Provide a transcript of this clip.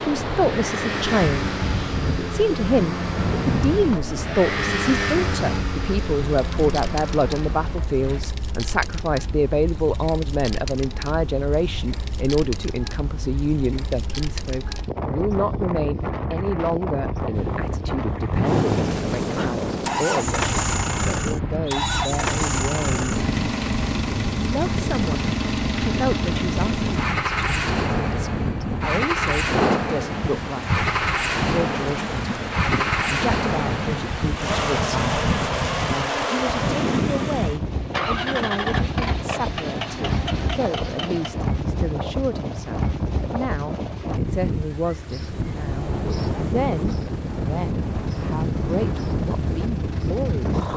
He was thoughtless as a child. It seemed to him that the Dean was as thoughtless as his daughter. The people who have poured out their blood on the battlefields and sacrificed the available armed men of an entire generation in order to encompass a union with their kinsfolk will not remain any longer in an attitude of dependence on great power or aggression, but will go their own way. He loved someone. She felt when she was asking the question. Sweet. I only say, it doesn't look like it, thought George bitterly. He jacked about until she creaked to his side. He was to take you away, and you and I wouldn't be separated. Philip, at least, still assured himself. But now, it certainly was different now. Then, how great would not be the glory!